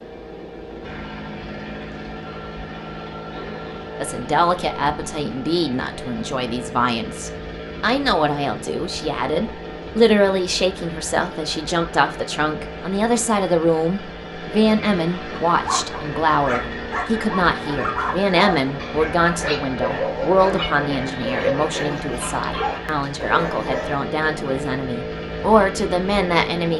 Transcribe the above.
That's a delicate appetite indeed not to enjoy these viands. I know what I'll do, she added, literally shaking herself as she jumped off the trunk. On the other side of the room, Van Emmon watched and glowered. He could not hear. Van Emmon, who had gone to the window, whirled upon the engineer and motioned him to his side. Challenge her uncle had thrown down to his enemy, or to the men that enemy